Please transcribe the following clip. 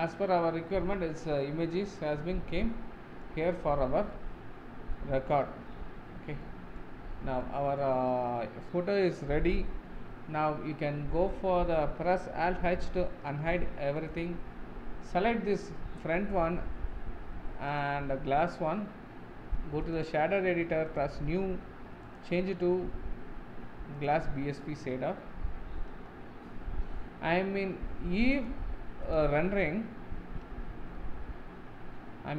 as per our requirement, its images has been came here for our record. Okay, now our photo is ready. Now you can go for the press Alt H to unhide everything. Select this front one and the glass one. Go to the shader editor, press new, change it to glass BSP shader. I am in Eve rendering.